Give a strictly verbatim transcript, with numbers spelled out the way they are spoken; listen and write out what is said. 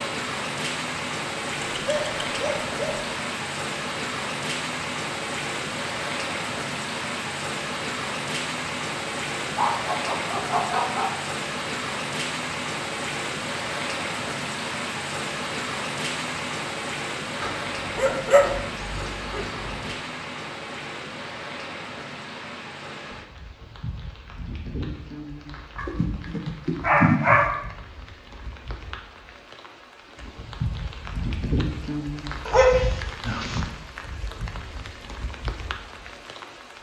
(no speech)